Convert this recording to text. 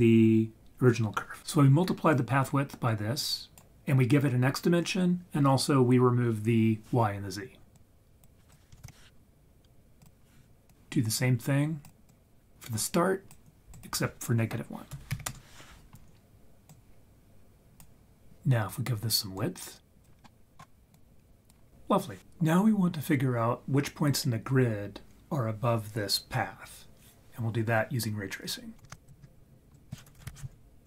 the original curve. So we multiply the path width by this, and we give it an x dimension, and also we remove the y and the z. Do the same thing for the start, except for -1. Now if we give this some width, lovely. Now we want to figure out which points in the grid are above this path, and we'll do that using ray tracing.